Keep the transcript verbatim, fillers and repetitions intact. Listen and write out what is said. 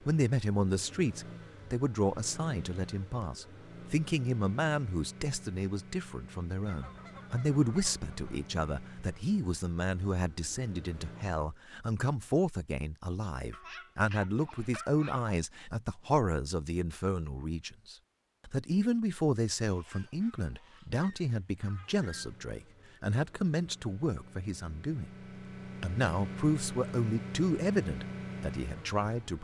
When they met him on the streets, they would draw aside to let him pass, thinking him a man whose destiny was different from their own. And they would whisper to each other that he was the man who had descended into hell and come forth again alive, and had looked with his own eyes at the horrors of the infernal regions. That even before they sailed from England, Doughty had become jealous of Drake and had commenced to work for his undoing. And now proofs were only too evident that he had tried to